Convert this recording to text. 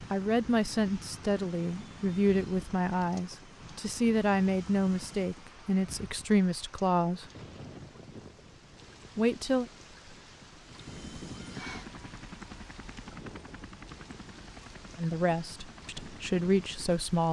I read my sentence steadily, reviewed it with my eyes, to see that I made no mistake in its extremist clause. Wait till... and the rest should reach so small.